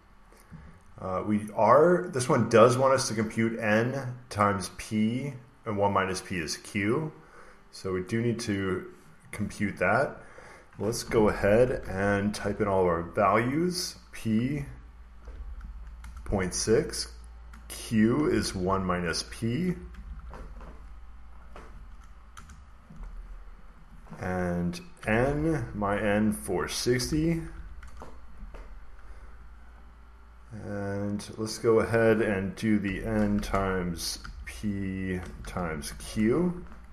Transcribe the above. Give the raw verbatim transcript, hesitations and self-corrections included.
Uh, we are, this one does want us to compute n times p, and one minus p is q. So we do need to compute that. Let's go ahead and type in all of our values. P zero point six, q is one minus p, and n, my n four sixty. And let's go ahead and do the n times p times q.